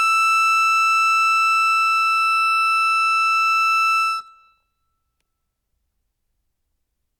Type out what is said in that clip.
(no speech)